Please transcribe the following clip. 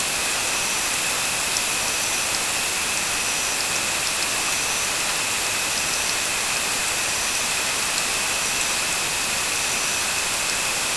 (no speech)